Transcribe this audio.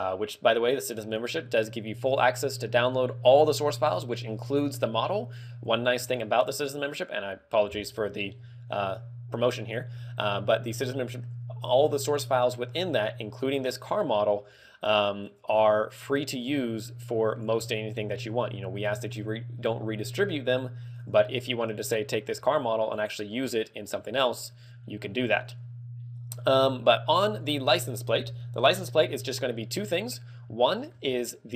which, by the way, the Citizen membership does give you full access to download all the source files, which includes the model. One nice thing about the Citizen membership, and I apologize for the promotion here, but the Citizen membership, all the source files within that, including this car model, are free to use for most anything that you want. You know, we ask that you don't redistribute them, but if you wanted to say take this car model and actually use it in something else, you can do that. But on the license plate is just going to be two things. One is